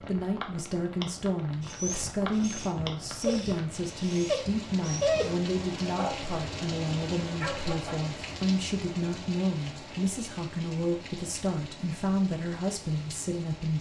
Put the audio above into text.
The night was dark and stormy, with scudding clouds so dense as to make deep night when they did not part and allow the moon to peer forth. And she did not know it. Mrs. Hockin awoke with a start and found that her husband was sitting up in